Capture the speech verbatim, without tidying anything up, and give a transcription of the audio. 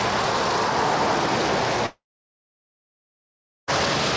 (no speech)